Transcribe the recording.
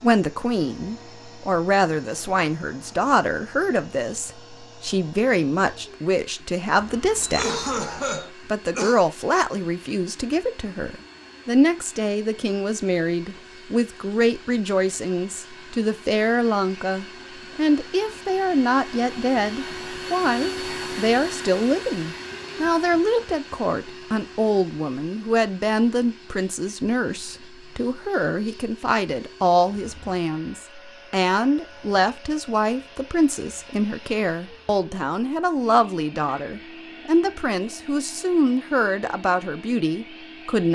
When the queen, or rather the swineherd's daughter, heard of this, she very much wished to have the distaff, but the girl flatly refused to give it to her. The next day the king was married with great rejoicings to the fair Lanka, and if they are not yet dead, why, they are still living. Now there lived at court an old woman who had been the prince's nurse. To her he confided all his plans, and left his wife, the princess, in her care. Oldtown had a lovely daughter, and the prince, who soon heard about her beauty, could